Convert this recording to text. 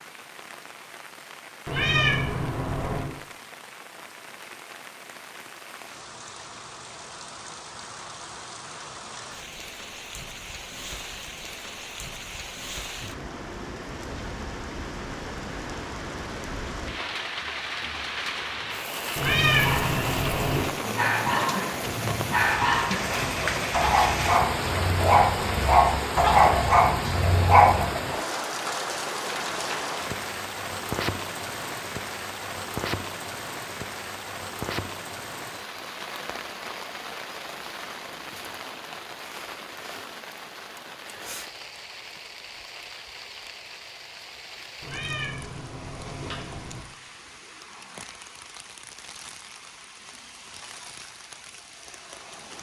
(no speech)